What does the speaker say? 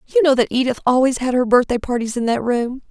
You know that Edith always had her birthday parties in that room.